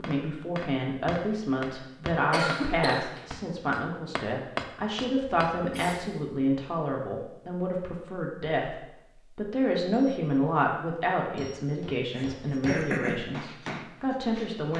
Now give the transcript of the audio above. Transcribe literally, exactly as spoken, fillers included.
me beforehand of these months that I have passed since my uncle's death, I should have thought them absolutely intolerable, and would have preferred death. But there is no human lot without its mitigations and ameliorations. God tempers the wind